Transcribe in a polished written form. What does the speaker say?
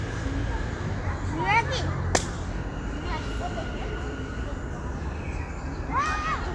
(no speech)